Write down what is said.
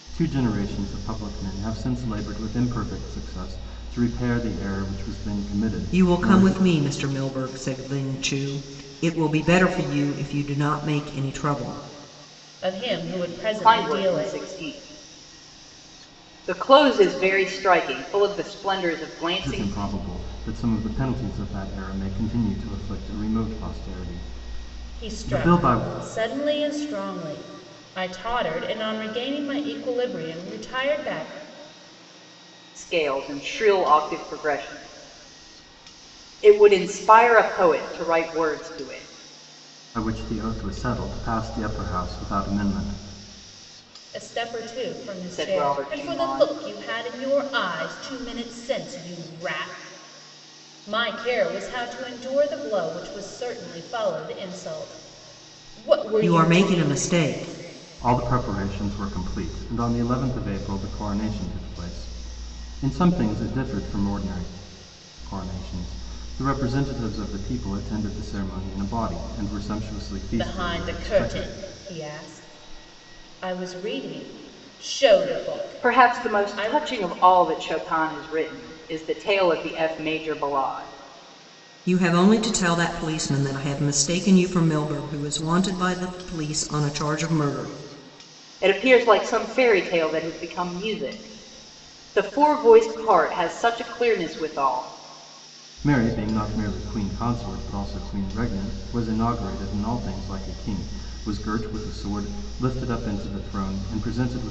2 generations of public men have since labored with imperfect success to repair the error which was then committed. You will come with me, Mr. Milburgh, said Ling Chu. It will be better for you if you do not make any trouble. Of him who would presently deal it. The close is very striking, full of the splendors of glancing. It is improbable that some of the penalties of that era may continue to afflict a remote posterity. He struck, suddenly and strongly. I tottered, and on regaining my equilibrium, retired back. Scales and shrill octave progression. It would inspire a poet to write words to it. By which the oath was settled to pass the upper house without amendment. A step or 2 from his chair, Robert, and for the look you had in your eyes 2 minutes since, you rat. My care was how to endure the blow which was certainly followed the insult. What were you are making a mistake. All the preparations were complete, and on the 11th of April the coronation took place. In some things it differed from ordinary coronations. The representatives of the people attended the ceremony in a body, and were sumptuously feasted. Behind the curtain, he asked. I was reading. Show the book. Perhaps the most touching of all that Chopin has written is the tale of the F major ballade. You have only to tell that policeman that I have mistaken you for Milburgh, who is wanted by the police on a charge of murder. It appears like some fairy tale that has become music. The 4-voiced part has such a clearness withal. Mary, being not merely queen consort, but also queen regnant, was inaugurated in all things like a king, was girt with a sword, lifted up into the throne, and presented with